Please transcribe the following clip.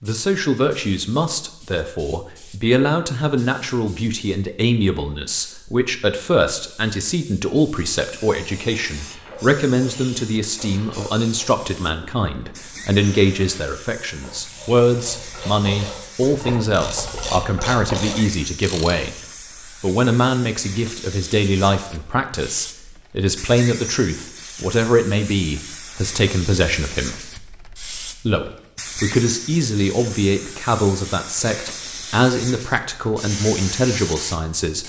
The social virtues must, therefore, be allowed to have a natural beauty and amiableness, which, at first, antecedent to all precept or education, recommends them to the esteem of uninstructed mankind, and engages their affections. Words, money, all things else, are comparatively easy to give away. But when a man makes a gift of his daily life and practice, it is plain that the truth, whatever it may be, has taken possession of him. Lo, we could as easily obviate the cavils of that sect as in the practical and more intelligible sciences